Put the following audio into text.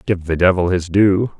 Give the devil his due.